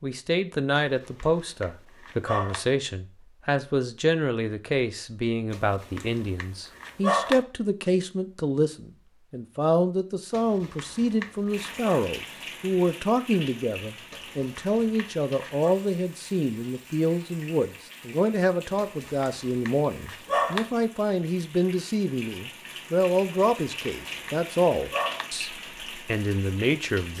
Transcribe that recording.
We stayed the night at the posta, the conversation, as was generally the case, being about the Indians. He stepped to the casement to listen, and found that the sound proceeded from the sparrows, who were talking together and telling each other all they had seen in the fields and woods. I'm going to have a talk with Darcy in the morning, and if I find he's been deceiving me, well, I'll drop his case, that's all. And in the nature of